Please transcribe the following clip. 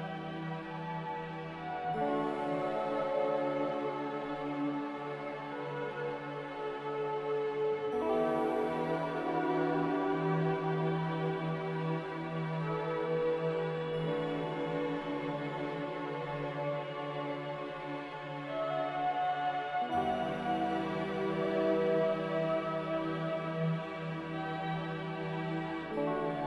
(no speech)